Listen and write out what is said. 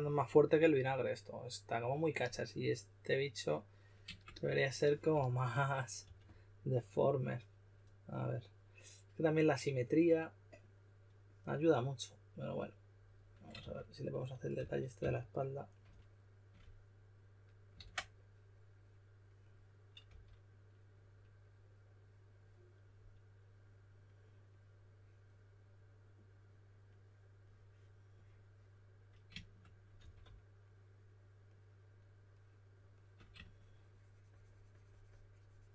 más fuerte que el vinagre esto. Está como muy cachas y este bicho debería ser como más deformer. A ver. Que también la simetría ayuda mucho. Pero bueno. Vamos a ver si le podemos hacer el detalle este de la espalda.